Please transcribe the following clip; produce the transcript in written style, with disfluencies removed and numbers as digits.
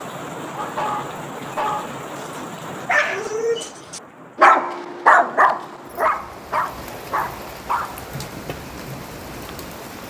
(no speech)